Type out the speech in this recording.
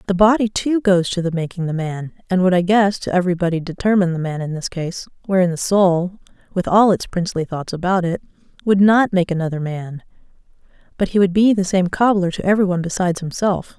The body too goes to the making the man, and would I guess to everybody determine the man in this case, wherein the soul, with all its princely thoughts about it, would not make another man, but he would be the same cobbler to everyone besides himself.